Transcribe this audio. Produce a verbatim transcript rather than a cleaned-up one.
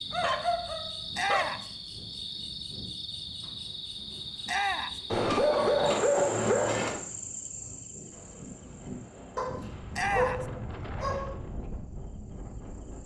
(no speech)